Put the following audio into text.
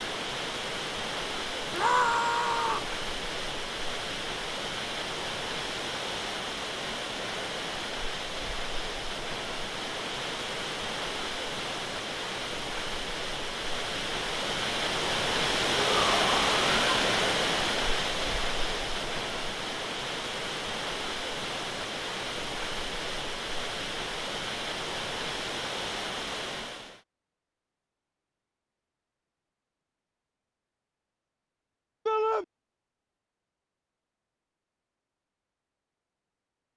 (no speech)